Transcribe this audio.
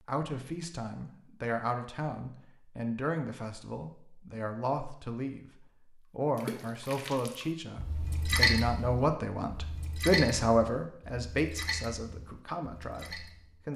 Out of feast time they are out of town, and during the festival they are loth to leave, or are so full of chicha they do not know what they want. Goodness, however, as Bates says of the Kukama tribe,